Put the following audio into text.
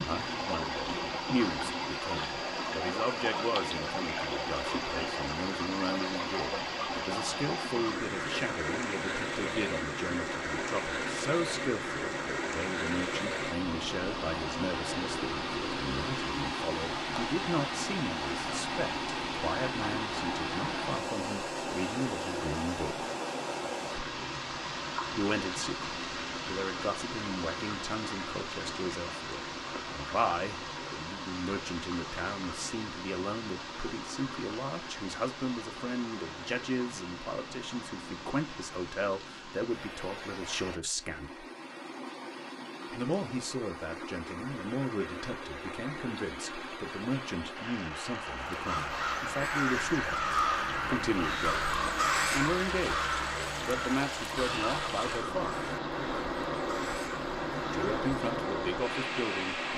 Muse returned, but his object was intended to be Darcy Place and nosing around as he did. It was a skillful bit of shadowing the detective did on the journey to the metropolis, so skillful that though the merchant plainly showed by his nervousness that he was being followed, he did not seemingly suspect the quiet man seated not far from him, reading a little green book. He went in secret, for there were gossiping and wagging tongues in Colchester as elsewhere. And Vi, the merchant in the town, seemed to be alone with pretty Cynthia Larch, whose husband was a friend of judges and politicians who frequent this hotel. There would be talk little short of scandal. And the more he saw of that gentleman, the more the detective became convinced that the merchant knew something of the crime. In fact, we were sweethearts, continued Joe, and were engaged, but the match was broken off by her father. Drew up in front of the big office building